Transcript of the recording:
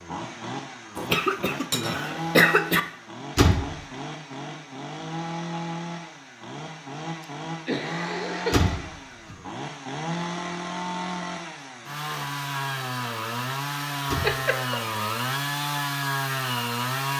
(no speech)